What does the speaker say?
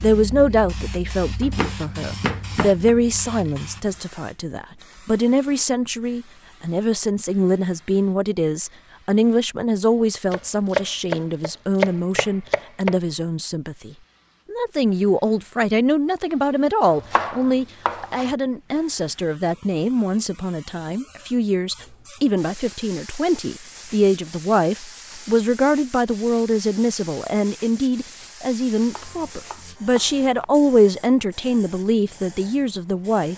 There was no doubt that they felt deeply for her. Their very silence testified to that. But in every century, and ever since England has been what it is, an Englishman has always felt somewhat ashamed of his own emotion and of his own sympathy. Nothing, you old fright. I know nothing about him at all. Only I had an ancestor of that name once upon a time. A few years, even by 15 or 20, the age of the wife, was regarded by the world as admissible, and indeed as even proper. But she had always entertained the belief that the years of the wife